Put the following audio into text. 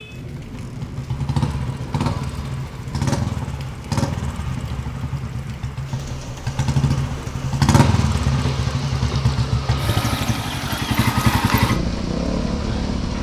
(no speech)